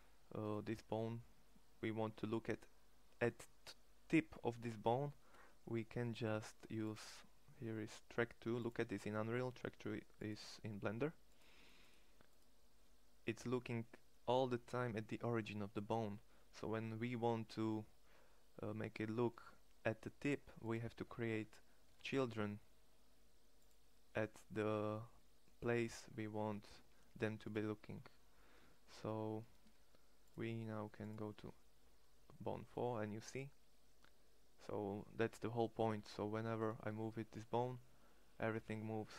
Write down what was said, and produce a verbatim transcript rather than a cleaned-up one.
uh, this bone, we want to look at at tip of this bone, we can just use, here is track two, look at this in Unreal, track two is in Blender. It's looking all the time at the origin of the bone, so when we want to uh, make it look at the tip, we have to create children at the place we want them to be looking. So we now can go to bone four and you see, so that's the whole point. So whenever I move it, this bone, everything moves